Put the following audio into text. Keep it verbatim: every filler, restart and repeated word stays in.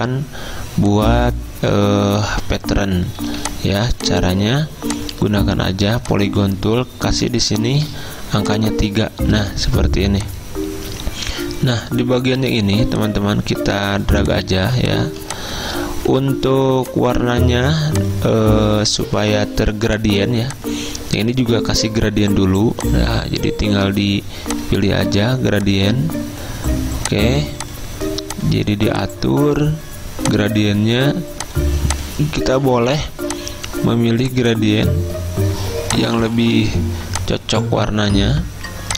buat uh, pattern ya. Caranya gunakan aja polygon tool, kasih di sini angkanya tiga. Nah, seperti ini. Nah, di bagian yang ini teman-teman kita drag aja ya. Untuk warnanya uh, supaya tergradien ya. Yang ini juga kasih gradien dulu. Nah, jadi tinggal dipilih aja gradien. Oke. Jadi diatur gradiennya. Kita boleh memilih gradien yang lebih cocok warnanya.